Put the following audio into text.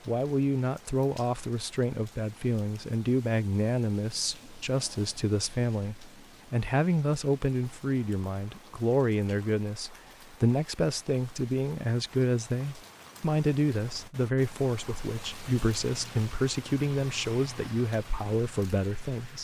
Why will you not throw off the restraint of bad feelings, and do magnanimous justice to this family? And having thus opened and freed your mind, glory in their goodness, the next best thing to being as good as they. Mind to do this, the very force with which you persist in persecuting them shows that you have power for better things.